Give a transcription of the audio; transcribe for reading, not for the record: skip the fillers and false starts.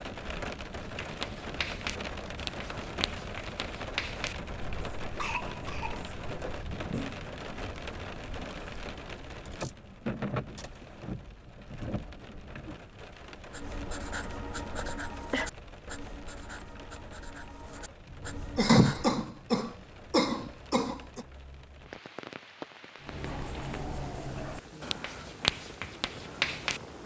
(no speech)